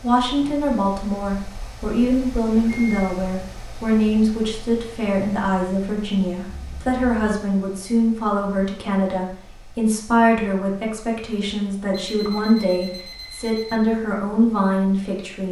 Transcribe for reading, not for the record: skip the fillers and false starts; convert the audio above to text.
Washington or Baltimore, or even Wilmington, Delaware, were names which stood fair in the eyes of Virginia. That her husband would soon follow her to Canada inspired her with expectations that she would one day sit under her own vine and fig tree